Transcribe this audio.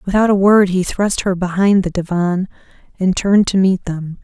Without a word, he thrust her behind the divan and turned to meet them.